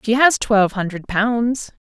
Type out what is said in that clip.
She has £1,200.